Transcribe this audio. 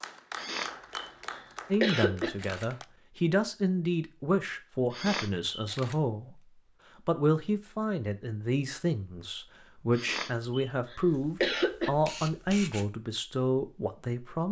Seeing them together, he does indeed wish for happiness as a whole. But will he find it in these things, which, as we have proved, are unable to bestow what they promise?